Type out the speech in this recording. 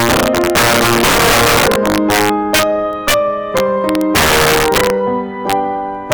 (no speech)